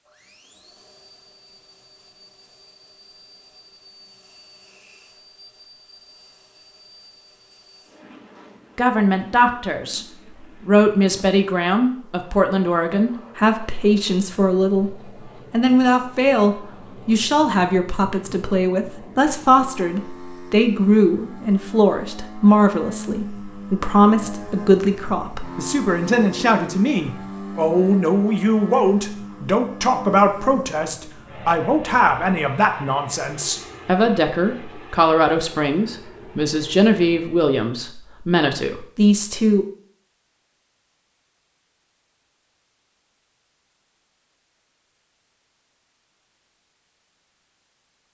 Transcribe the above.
Government doctors, wrote Miss Betty Graham of Portland, Oregon, have patience for a little, and then without fail you shall have your puppets to play with. Thus fostered, they grew and flourished marvelously, and promised a goodly crop. The superintendent shouted to me, "Oh, no, you won't. Don't talk about protest. I won't have any of that nonsense." Eva Decker, Colorado Springs. Mrs. Genevieve Williams, Manitou. These two